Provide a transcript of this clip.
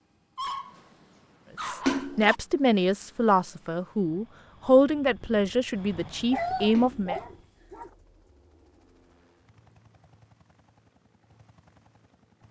An abstemious philosopher who, holding that pleasure should be the chief aim of man,